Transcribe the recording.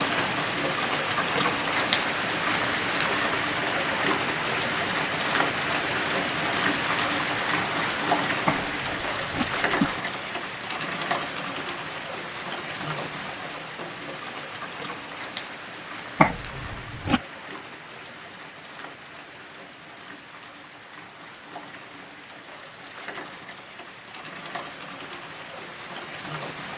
(no speech)